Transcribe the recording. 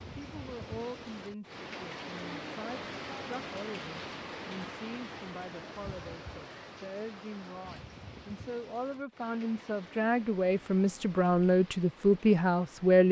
People were all convinced it was when such struck Oliver, and seized him by the collar, they said, "There's been wrong." And so Oliver found himself dragged away from Mr. Brownlow to the filthy house where